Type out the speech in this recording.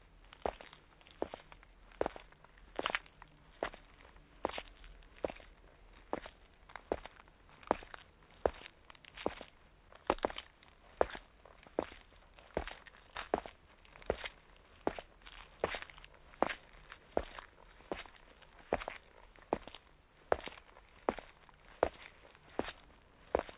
(no speech)